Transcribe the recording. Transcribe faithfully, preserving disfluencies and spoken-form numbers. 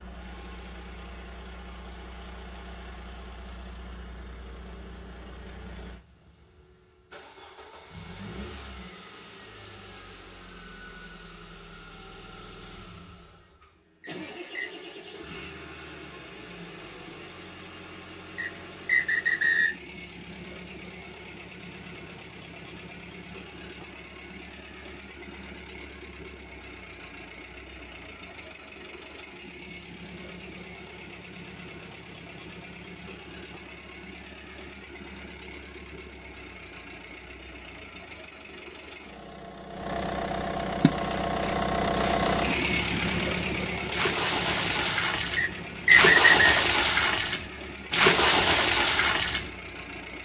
(no speech)